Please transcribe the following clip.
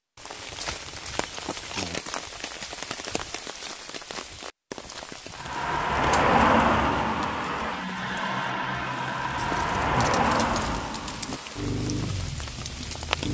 (no speech)